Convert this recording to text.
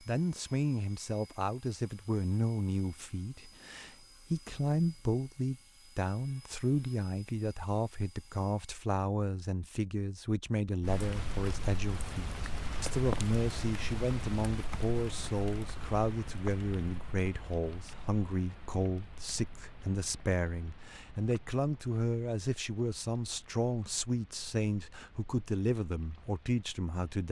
Then, swinging himself out as if it were no new feat, he climbed boldly down through the ivy that half hid the carved flowers and figures which made a ladder for his agile feet. Sister of Mercy, she went among the poor souls crowded together in the great halls, hungry, cold, sick and despairing, and they clung to her as if she were some strong, sweet saint who could deliver them or teach them how to